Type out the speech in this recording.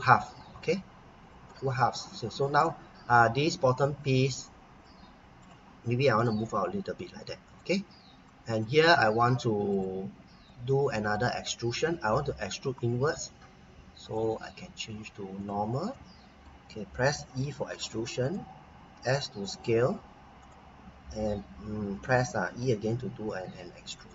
half. Okay, 2 halves. So now this bottom piece, maybe I want to move out a little bit like that. Okay, and here I want to do another extrusion. I want to extrude inwards, so I can change to normal. Okay, press E for extrusion, S to scale, and press E again to do an extrusion.